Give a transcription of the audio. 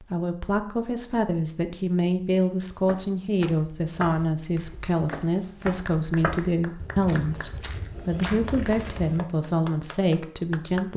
I will pluck off his feathers that he may feel the scorching heat of the sun as his callousness has caused me to do. Talents. But he who begged him, for Salman's sake, to be gentle